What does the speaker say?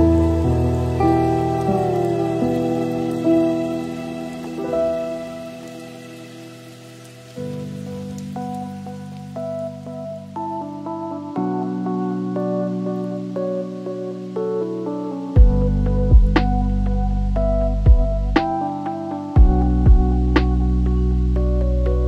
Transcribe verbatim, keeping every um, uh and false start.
(no speech)